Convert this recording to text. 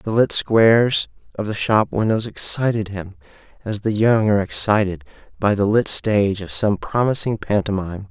The lit squares of the shop windows excited him, as the young are excited by the lit stage of some promising pantomime.